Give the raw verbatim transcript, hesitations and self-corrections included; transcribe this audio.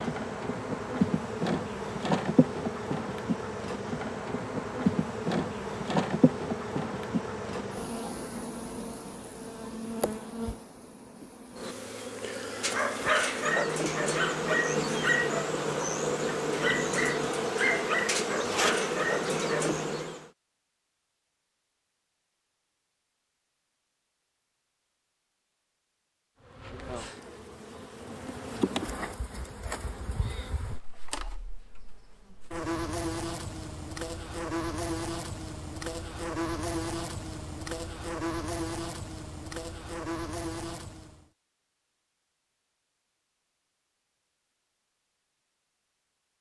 (no speech)